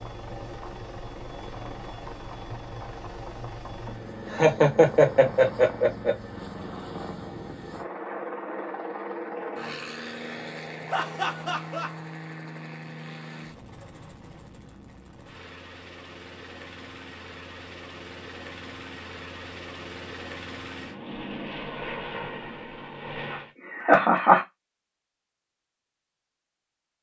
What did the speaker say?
(no speech)